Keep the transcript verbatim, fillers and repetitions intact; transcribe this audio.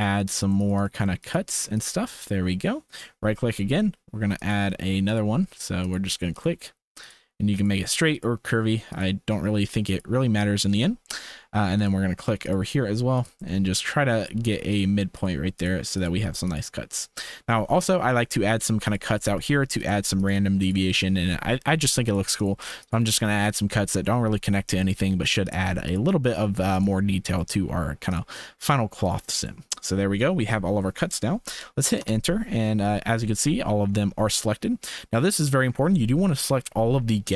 add some more kind of cuts and stuff. There we go. Right click again. We're going to add another one. So we're just going to click, and you can make it straight or curvy. I don't really think it really matters in the end. Uh, and then we're going to click over here as well and just try to get a midpoint right there so that we have some nice cuts. Now, also, I like to add some kind of cuts out here to add some random deviation, and I, I just think it looks cool. So I'm just going to add some cuts that don't really connect to anything, but should add a little bit of uh, more detail to our kind of final cloth sim. So there we go. We have all of our cuts now. Let's hit enter. And uh, as you can see, all of them are selected. Now, this is very important. You do want to select all of the